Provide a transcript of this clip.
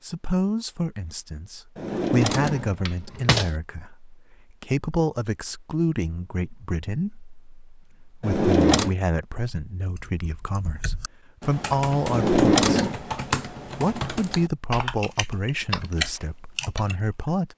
Suppose, for instance, we had a government in America capable of excluding Great Britain, with whom we have at present no treaty of commerce, from all our ports. What would be the probable operation of this step upon her policy?